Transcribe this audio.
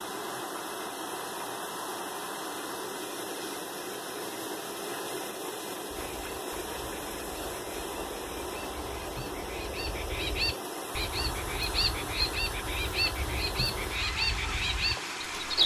(no speech)